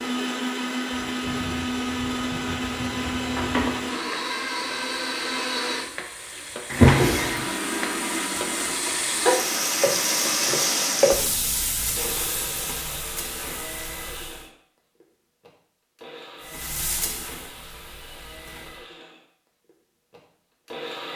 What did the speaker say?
(no speech)